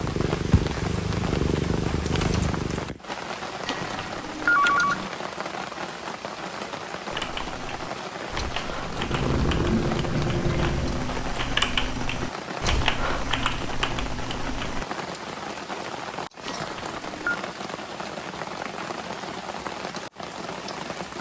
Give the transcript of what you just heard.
(no speech)